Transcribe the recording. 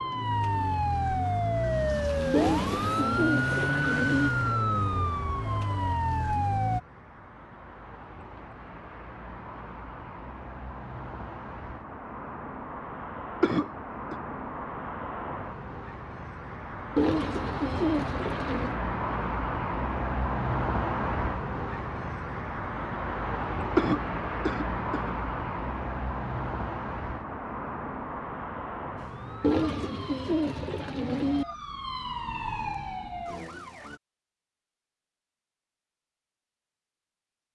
(no speech)